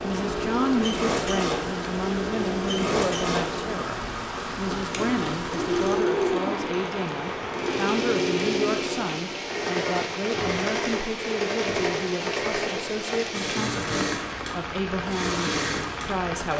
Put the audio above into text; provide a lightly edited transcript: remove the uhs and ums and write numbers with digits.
Mrs. John Lucius Brannan was among the women who enjoyed the most terror. Mrs. Brannan is the daughter of Charles A. Dana, founder of the New York Sun, and that great American patriot of liberty who was a trusted associate and counselor of Abraham Lincoln. Cries, however,